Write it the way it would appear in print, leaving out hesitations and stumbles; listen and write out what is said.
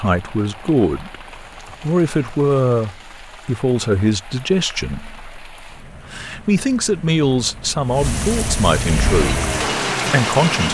height was good, or if also his digestion. Methinks at meals some odd thoughts might intrude, and conscience